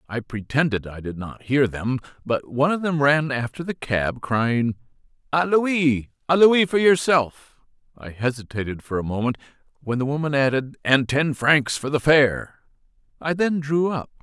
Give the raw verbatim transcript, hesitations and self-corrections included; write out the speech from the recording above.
I pretended I did not hear them, but one of them ran after the cab, crying, "A louis! A louis for yourself!" I hesitated for a moment, when the woman added, "And ten francs for the fare." I then drew up.